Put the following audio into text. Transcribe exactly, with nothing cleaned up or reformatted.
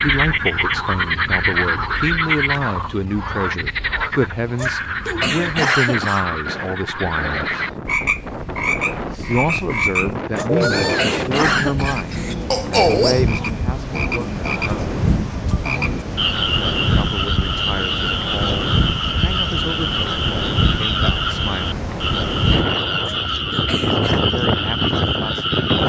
Delightful! exclaimed Cowperwood, keenly alive to a new treasure. Good heavens! where had been his eyes all this while? He also observed that Nina was disturbed in her mind by the way Mister Caswell looked at her husband. Cowperwood retired to the hall to hang up his overcoat and came back smiling. "You are very happy, I thought," said he.